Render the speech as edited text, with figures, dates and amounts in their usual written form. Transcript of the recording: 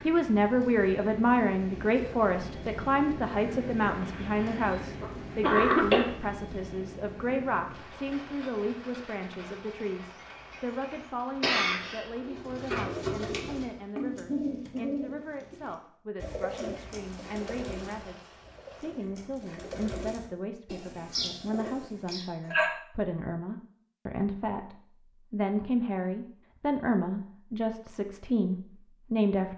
He was never weary of admiring the great forest that climbed the heights of the mountains behind their house. The great bleak precipices of gray rock seen through the leafless branches of the trees. The rugged falling ground that lay before the house and between it and the river itself with its rushing stream and raging rapids. Taking the silver instead of the wastepaper basket when the house was on fire, put in Irma, and Fat. Then came Harry, then Irma, just 16, named after